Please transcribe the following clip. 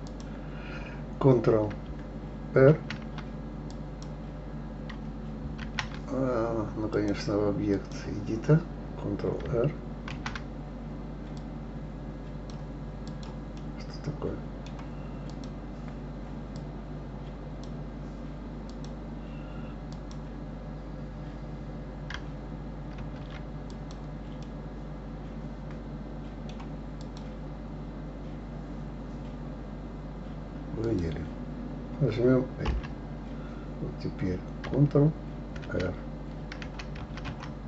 Ctrl-R. Ну, конечно, в объект эдита. Ctrl-R. Что такое? Выделим. Нажмем вот теперь Ctrl-R.